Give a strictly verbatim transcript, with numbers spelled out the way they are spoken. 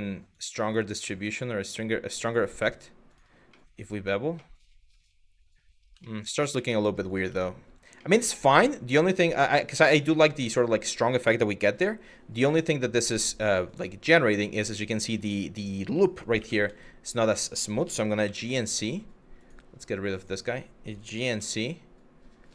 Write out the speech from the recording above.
stronger distribution or a stronger, a stronger effect if we bevel. Mm, starts looking a little bit weird though. I mean, it's fine. The only thing, I because I, I do like the sort of like strong effect that we get there. The only thing that this is uh, like generating is, as you can see, the the loop right here is not as, as smooth. So I'm gonna G N C. Let's get rid of this guy. G N C.